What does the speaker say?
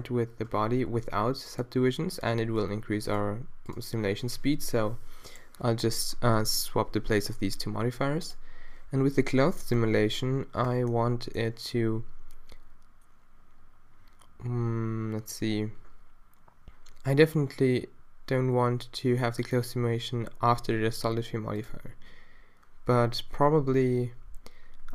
with the body without subdivisions, and it will increase our simulation speed. So I'll just swap the place of these two modifiers. And with the cloth simulation, I want it to let's see, I definitely don't want to have the cloth simulation after the solid field modifier, but probably